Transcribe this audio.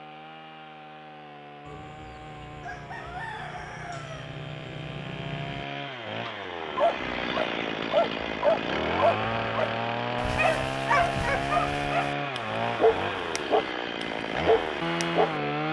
(no speech)